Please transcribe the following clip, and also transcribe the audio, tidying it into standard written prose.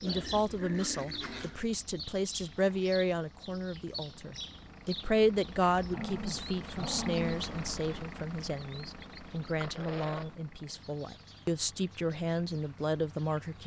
In default of a missal, the priest had placed his breviary on a corner of the altar. They prayed that God would keep his feet from snares and save him from his enemies, and grant him a long and peaceful life. You have steeped your hands in the blood of the martyr